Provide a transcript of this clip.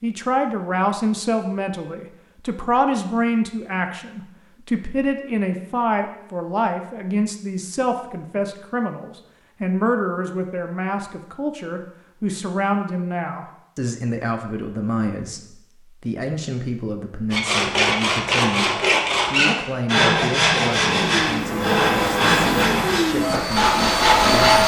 He tried to rouse himself mentally, to prod his brain to action, to pit it in a fight for life against these self-confessed criminals and murderers with their mask of culture who surrounded him now. This is in the alphabet of the Mayas. The ancient people of the peninsula of Yucatan claimed that the